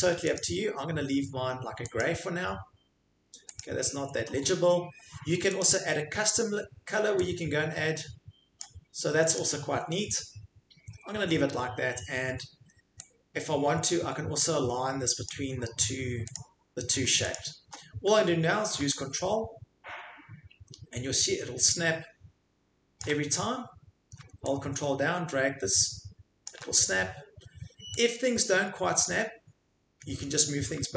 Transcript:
totally up to you. I'm going to leave mine like a gray for now. Okay, that's not that legible. You can also add a custom color where you can go and add. So that's also quite neat. I'm going to leave it like that, and if I want to, I can also align this between the two shapes. All I do now is use Control, and you'll see it'll snap every time. Hold Control down, drag this, it will snap. If things don't quite snap, you can just move things back.